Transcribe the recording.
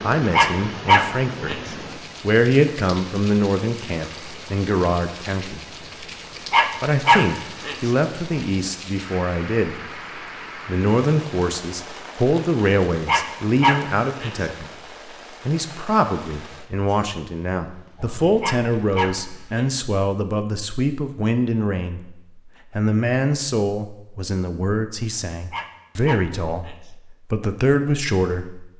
I met him in Frankfurt, where he had come from the northern camp in Girard County. But I think he left for the east before I did. The northern forces hold the railways leading out of Kentucky, and he's probably in Washington now. The full tenor rose and swelled above the sweep of wind and rain, and the man's soul was in the words he sang. Very tall, but the third was shorter